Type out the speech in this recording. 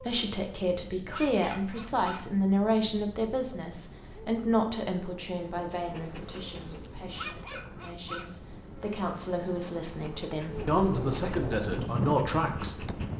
They should take care to be clear and precise in the narration of their business, and not to importune by vain repetitions or passionate declamations the counsellor who is listening to them. Beyond the second desert are no tracks.